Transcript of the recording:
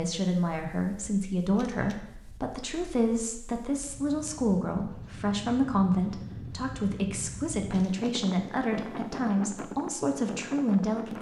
should admire her since he adored her, but the truth is that this little schoolgirl, fresh from the convent, talked with exquisite penetration and uttered, at times, all sorts of true and delicate